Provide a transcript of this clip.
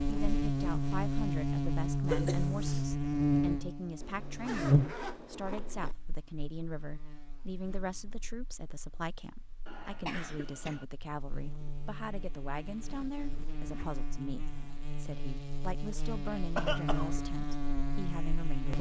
He then picked out 500 of the best men and horses, and taking his pack train with him, started south for the Canadian River, leaving the rest of the troops at the supply camp. I can easily descend with the cavalry, but how to get the wagons down there is a puzzle to me, said he. Light was still burning in the general's tent, he having remained away.